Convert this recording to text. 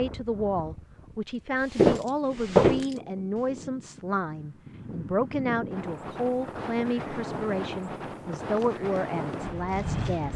to the wall, which he found to be all over green and noisome slime, and broken out into a cold, clammy perspiration as though it were at its last gasp.